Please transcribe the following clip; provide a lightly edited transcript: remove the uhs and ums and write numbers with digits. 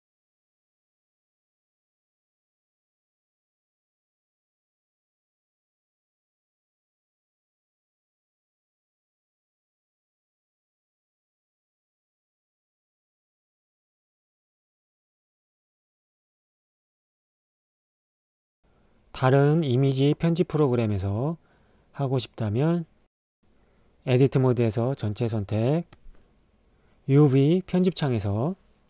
다른 이미지 편집 프로그램에서 하고 싶다면 에디트 모드에서 전체 선택, UV 편집창에서